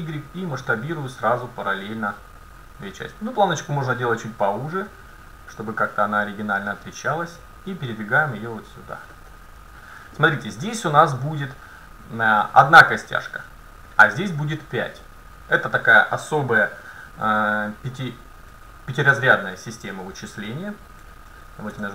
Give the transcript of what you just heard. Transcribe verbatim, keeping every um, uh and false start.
Y и масштабирую сразу параллельно две части. Ну, планочку можно делать чуть поуже, чтобы как-то она оригинально отличалась. И передвигаем ее вот сюда. Смотрите, здесь у нас будет одна костяшка, а здесь будет пять. Это такая особая э, пяти, пятиразрядная система вычисления. Давайте